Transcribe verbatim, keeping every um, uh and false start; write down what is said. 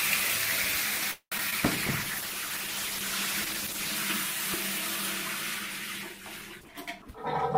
(no speech)